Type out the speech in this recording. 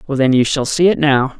Well, then you shall see it now.